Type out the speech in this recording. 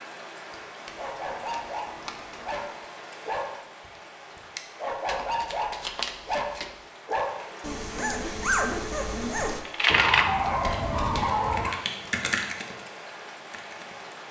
(no speech)